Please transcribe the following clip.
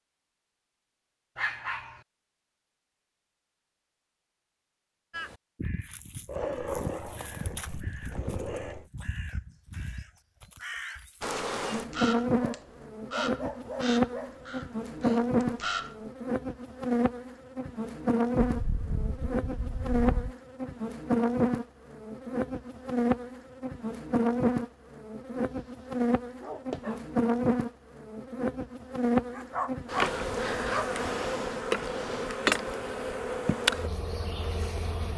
(no speech)